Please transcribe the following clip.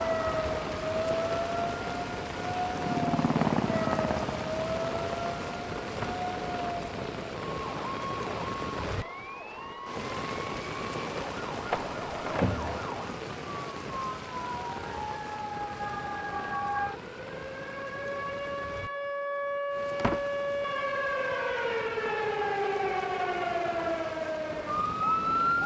(no speech)